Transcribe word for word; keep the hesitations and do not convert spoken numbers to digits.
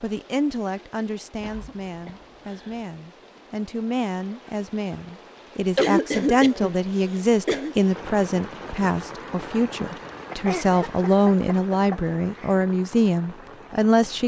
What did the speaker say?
For the intellect understands man as man, and to man as man it is accidental that he exist in the present, past, or future, to herself alone in a library or a museum, unless she